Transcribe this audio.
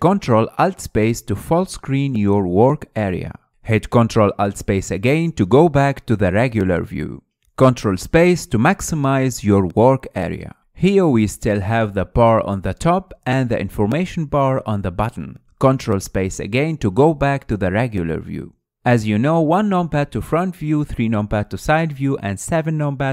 Ctrl-Alt-Space to full screen your work area. Hit Ctrl-Alt-Space again to go back to the regular view. Ctrl-Space to maximize your work area. Here we still have the bar on the top and the information bar on the bottom. Ctrl-Space again to go back to the regular view. As you know, 1 numpad to front view, 3 numpad to side view, and 7 numpad